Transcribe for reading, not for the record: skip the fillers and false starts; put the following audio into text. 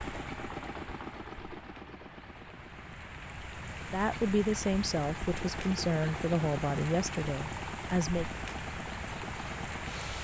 That would be the same self which was concerned for the whole body yesterday, as making